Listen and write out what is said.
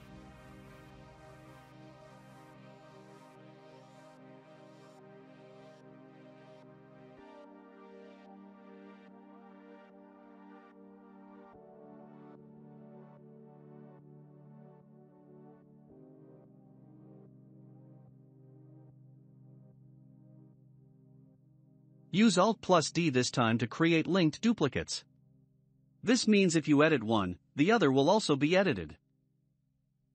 Use Alt+D this time to create linked duplicates. This means if you edit one, the other will also be edited.